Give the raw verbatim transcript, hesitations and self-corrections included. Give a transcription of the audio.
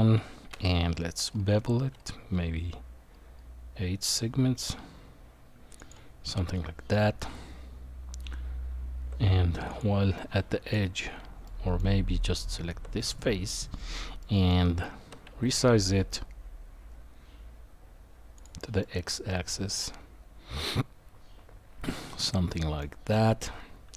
and let's bevel it, maybe eight segments, something like that. And while at the edge, or maybe just select this face and resize it to the x-axis, something like that.